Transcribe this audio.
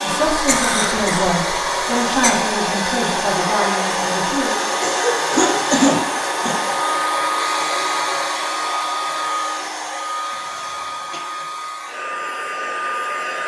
Substances in the blood, sometimes it is replaced by the body of the fluid.